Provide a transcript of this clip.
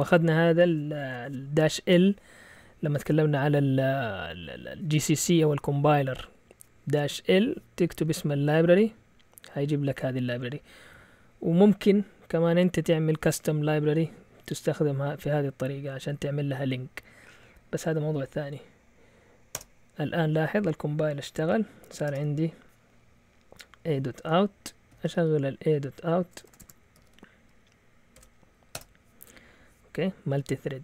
أخذنا هذا الداش ال لما تكلمنا على الجي سي سي أو الكومبايلر. داش ال تكتب اسم اللايبراري هيجيب لك هذه اللايبراري. وممكن كمان انت تعمل كاستم لايبراري تستخدمها في هذه الطريقة عشان تعمل لها لينك، بس هذا موضوع ثاني. الآن لاحظ الكومبايل اشتغل، صار عندي a.out. أشغل ال a.out. اوكي مالتي ثريد.